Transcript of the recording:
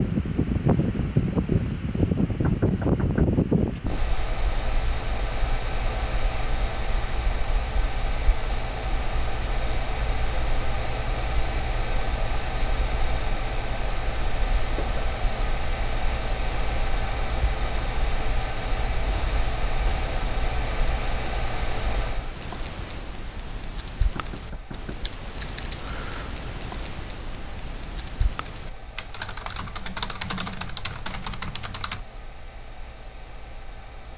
(no speech)